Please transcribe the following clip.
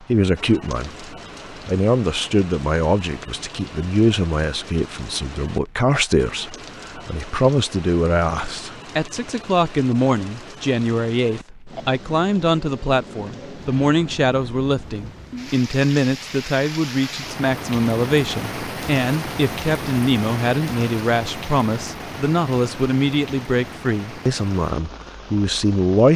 He was a cute man, and he understood that my object was to keep the news of my escape from Cinderwood Carstairs, and he promised to do what I asked. At 6 o'clock in the morning, January 8th, I climbed onto the platform. The morning shadows were lifting. In 10 minutes, the tide would reach its maximum elevation, and if Captain Nemo hadn't made a rash promise, the Nautilus would immediately break free. He's a man who has seen life